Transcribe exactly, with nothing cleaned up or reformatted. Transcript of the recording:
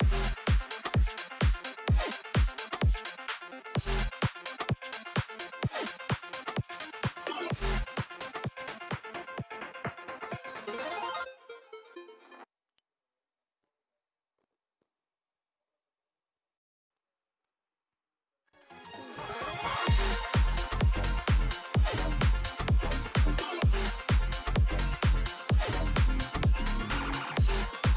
(no speech)